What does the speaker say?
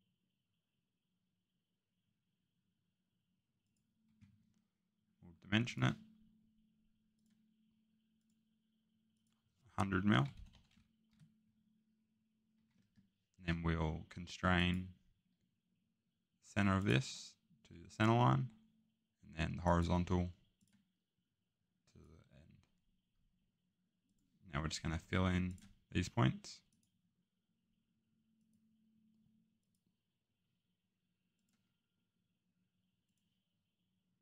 We'll dimension it. 100 mil. And then we'll constrain center of this to the center line, and then the horizontal to the end. Now we're just going to fill in these points.